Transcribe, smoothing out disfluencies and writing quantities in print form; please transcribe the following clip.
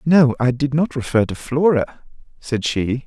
"No, I did not refer to Flora," said she.